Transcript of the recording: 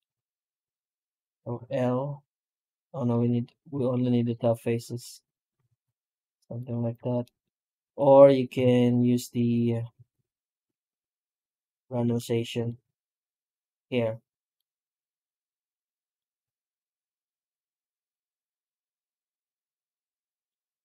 Oh, L. Oh no, we only need the top faces. Something like that. Or you can use the randomization here.